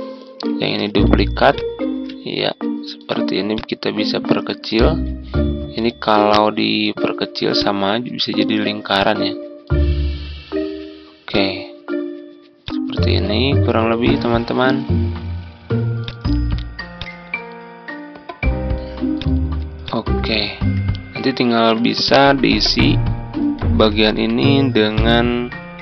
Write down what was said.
yang ini duplikat ya, seperti ini kita bisa perkecil. Ini kalau diperkecil sama bisa jadi lingkaran ya. Oke, seperti ini kurang lebih teman-teman. Oke, nanti tinggal bisa diisi bagian ini dengan